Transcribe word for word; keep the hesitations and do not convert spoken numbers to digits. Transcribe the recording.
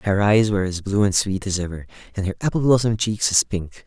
Her eyes were as blue and sweet as ever, and her apple-blossom cheeks as pink.